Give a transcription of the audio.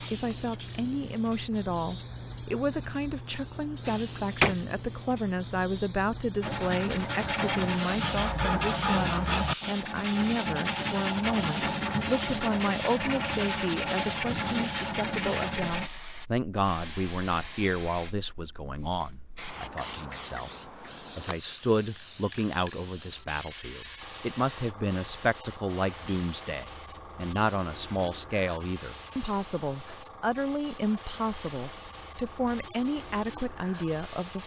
if I felt any emotion at all, it was a kind of chuckling satisfaction at the cleverness I was about to display in extricating myself from this dilemma, and I never for a moment looked upon my ultimate safety as a question susceptible of doubt. Thank God we were not here while this was going on, I thought to myself, as I stood looking out over this battlefield. It must have been a spectacle like doomsday, and not on a small scale either. Impossible, utterly impossible, to form any adequate idea of the